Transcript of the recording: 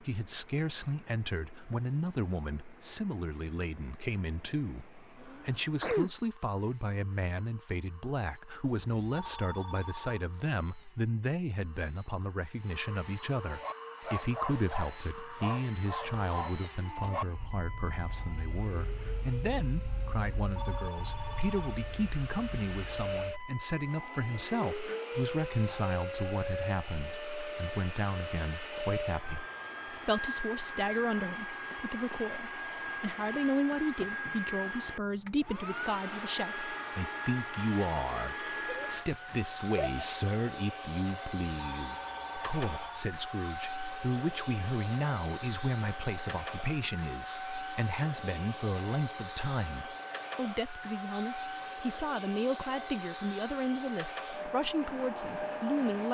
He had scarcely entered when another woman, similarly laden, came in too, and she was closely followed by a man in faded black, who was no less startled by the sight of them than they had been upon the recognition of each other. If he could have helped it, he and his child would have been farther apart perhaps than they were. "And then," cried one of the girls, "Peter will be keeping company with someone and setting up for himself." He was reconciled to what had happened and went down again quite happy. He felt his horse stagger under him with the recoil, and hardly knowing what he did, he drove his spurs deep into its sides with a shout. "I think you are. Step this way, sir, if you please." "Court," said Scrooge, "through which we hurry now is where my place of occupation is, and has been for a length of time." From the depths of his helmet he saw the mail-clad figure from the other end of the lists rushing towards him, looming